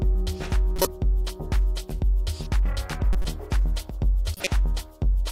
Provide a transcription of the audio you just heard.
(no speech)